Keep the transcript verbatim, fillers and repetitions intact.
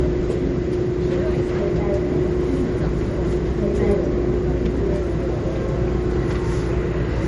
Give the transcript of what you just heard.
(no speech)